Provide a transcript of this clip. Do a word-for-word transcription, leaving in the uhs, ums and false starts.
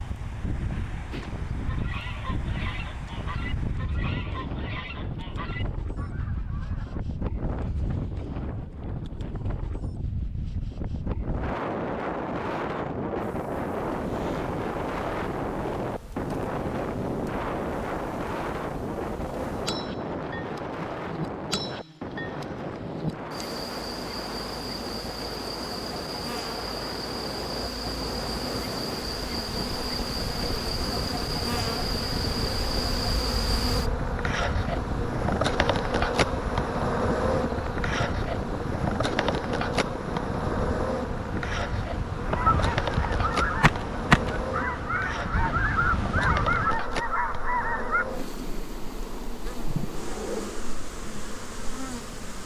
(no speech)